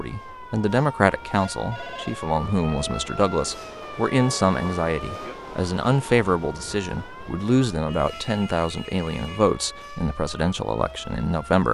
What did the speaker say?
Party and the Democratic Council, chief among whom was Mr. Douglas, were in some anxiety, as an unfavorable decision would lose them about 10,000 alien votes in the presidential election in November.